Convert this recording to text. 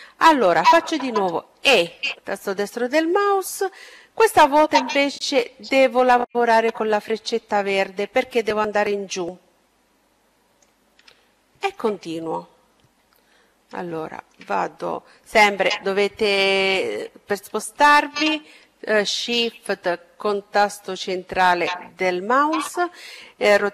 Allora faccio di nuovo E, tasto destro del mouse. Questa volta invece devo lavorare con la freccetta verde perché devo andare in giù e continuo. Allora vado sempre, dovete per spostarvi Shift con tasto centrale del mouse,